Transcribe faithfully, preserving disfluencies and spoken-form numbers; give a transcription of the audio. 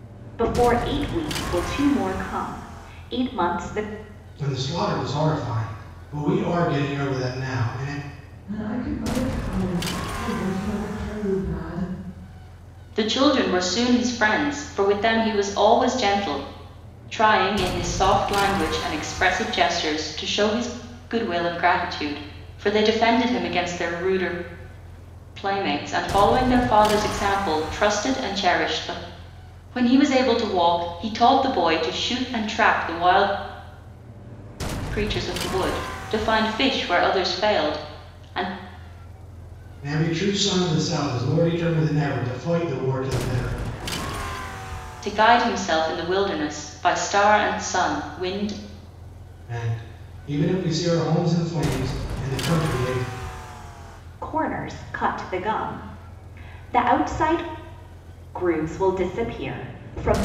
Before eight weeks will two more come. Eight months the... When the slaughter was horrifying, but we are getting over that now, and it... And I could not have told God. The children were soon his friends, for with them he was always gentle, trying in his soft language and expressive gestures to show his goodwill and gratitude, for they defended him against their ruder playmates, and following their father's example, trusted and cherished them. When he was able to walk, he taught the boy to shoot and trap the wild creatures of the wood, to find fish where others failed, and now be true son of the South is more determined than ever to fight the war to the bitter. To guide himself in the wilderness by star and sun, wind, and even if we see our homes in flames and the country corners cut the gum, the outside grooves will disappear. From